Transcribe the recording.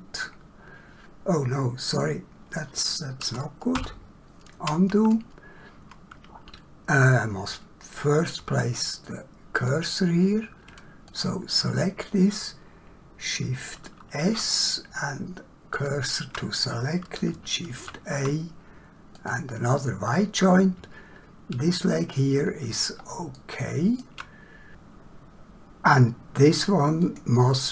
Oh no, sorry, that's not good. Undo. I must first place the cursor here. So select this, Shift S and cursor to selected, Shift A and another Y joint. This leg here is okay. And this one must